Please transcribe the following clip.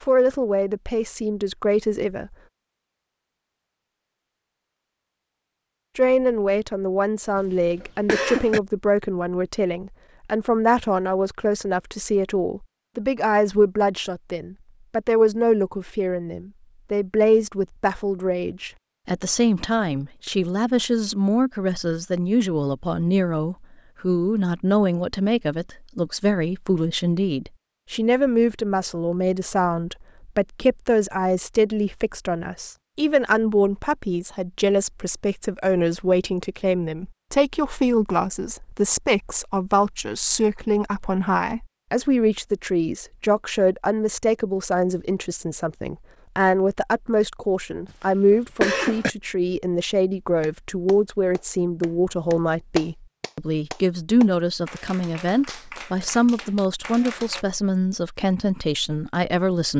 For a little way the pace seemed as great as ever. Strain and weight on the one sound leg and the chipping of the broken one were telling, and from that on I was close enough to see it all. The big eyes were bloodshot then, but there was no look of fear in them. They blazed with baffled rage. At the same time, she lavishes more caresses than usual upon Nero, who, not knowing what to make of it, looks very foolish indeed. She never moved a muscle or made a sound, but kept those eyes steadily fixed on us. Even unborn puppies had jealous prospective owners waiting to claim them. Take your field glasses. The specks are vultures circling up on high. As we reached the trees, Jock showed unmistakable signs of interest in something, and with the utmost caution, I moved from tree to tree in the shady grove towards where it seemed the waterhole might be. Gives due notice of the coming event by some of the most wonderful specimens of cantation I ever listened